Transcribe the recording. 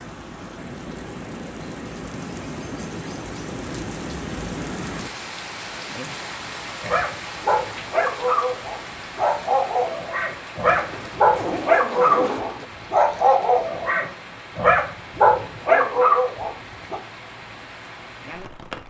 Yan.